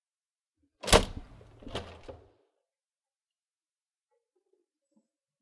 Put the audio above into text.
(no speech)